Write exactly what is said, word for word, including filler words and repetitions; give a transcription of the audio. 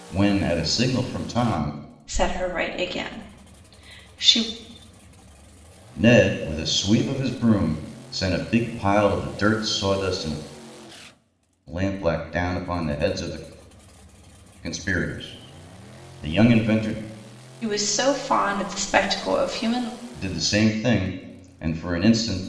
when at a signal from Tom, set her right again. She... Ned, with a sweep of his broom, sent a big pile of the dirt, sawdust, and lampblack down upon the heads of the conspirators. The young inventor, who was so fond of the spectacle of human, did the same thing, and for an instant